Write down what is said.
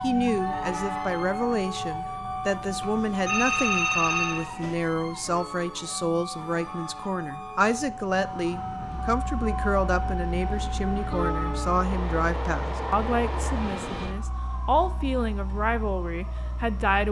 He knew, as if by revelation, that this woman had nothing in common with the narrow, self-righteous souls of Reichman's Corner. Isaac Golightly, comfortably curled up in a neighbor's chimney corner, saw him drive past. Dog-like submissiveness, all feeling of rivalry had died away.